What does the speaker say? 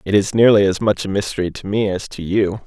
It is nearly as much a mystery to me as to you.